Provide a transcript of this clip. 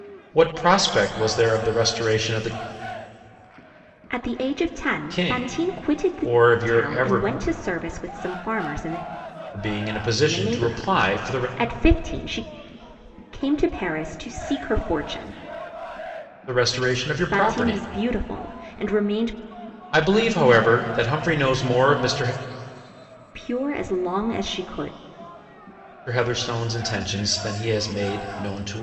What prospect was there of the restoration of the... At the age of 10, Fantine quitted the town and went to service with some farmers in being in a position to apply for the... At 15, she came to Paris to seek her fortune. The restoration of your property. Fantine is beautiful and remained... I believe, however, that Humphrey knows more of Mr. Pure as long as she could. Heatherstone's intentions than he has made known to